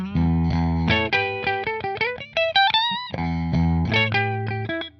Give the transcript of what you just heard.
(no speech)